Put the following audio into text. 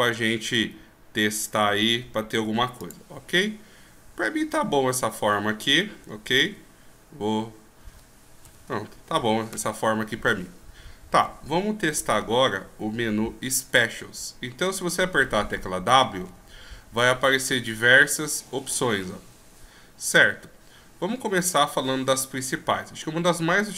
pra gente testar aí, para ter alguma coisa, ok? Para mim tá bom essa forma aqui, ok? Pronto, tá bom essa forma aqui para mim. Tá, vamos testar agora o menu Specials. Então, se você apertar a tecla W, vai aparecer diversas opções, ó. Certo? Vamos começar falando das principais. Acho que uma das mais